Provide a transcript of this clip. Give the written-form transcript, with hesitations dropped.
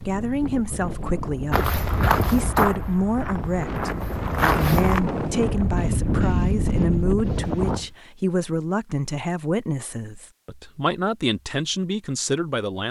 Gathering himself quickly up, he stood more erect, like a man taken by surprise in a mood to which he was reluctant to have witnesses. But might not the intention be considered by the landlord?